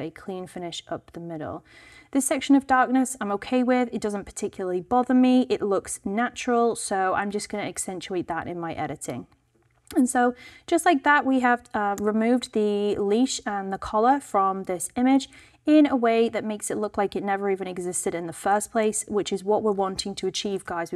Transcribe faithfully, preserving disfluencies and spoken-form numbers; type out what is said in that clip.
a clean finish up the middle. This section of darkness I'm okay with. It doesn't particularly bother me. It looks natural, so I'm just going to accentuate that in my editing. And so just like that, we have uh, removed the leash and the collar from this image in a way that makes it look like it never even existed in the first place, which is what we're wanting to achieve, guys.